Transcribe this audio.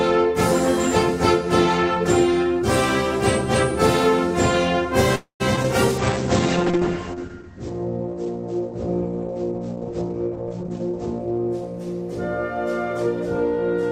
(no speech)